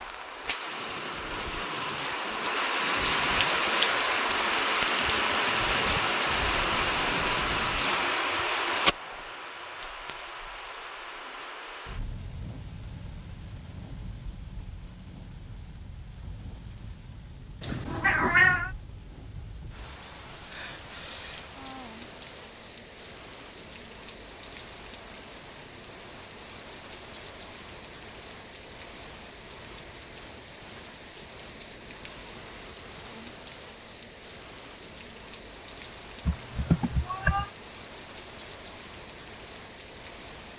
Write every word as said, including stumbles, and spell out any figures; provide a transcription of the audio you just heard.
(no speech)